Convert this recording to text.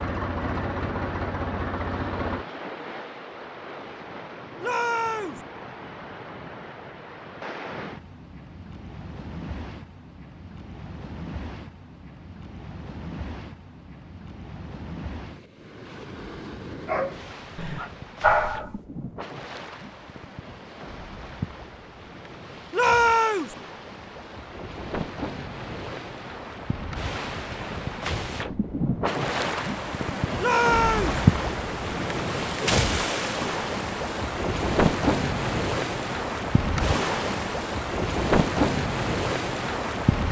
(no speech)